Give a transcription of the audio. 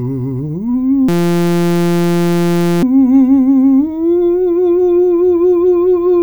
(no speech)